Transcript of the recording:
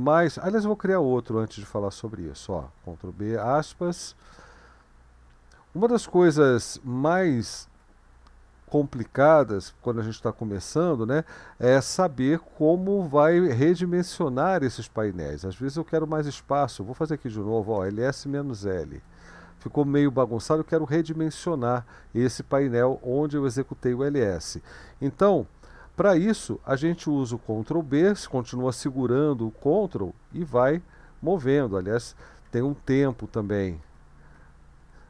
Mas, aliás, eu vou criar outro antes de falar sobre isso. Ó, Ctrl B, aspas. Uma das coisas mais complicadas quando a gente está começando, né, é saber como vai redimensionar esses painéis. Às vezes eu quero mais espaço. Vou fazer aqui de novo, ó, ls-l. Ficou meio bagunçado, eu quero redimensionar esse painel onde eu executei o ls. Então, para isso, a gente usa o Ctrl B, continua segurando o Ctrl e vai movendo. Aliás, tem um tempo também.